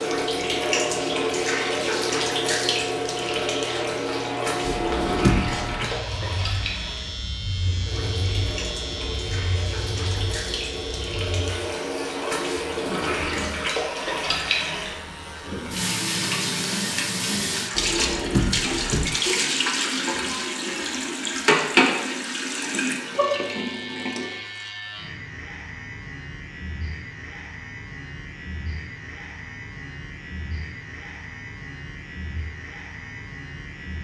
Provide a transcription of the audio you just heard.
(no speech)